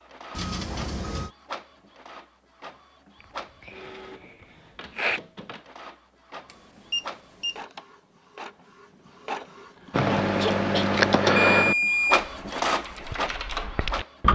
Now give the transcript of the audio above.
(no speech)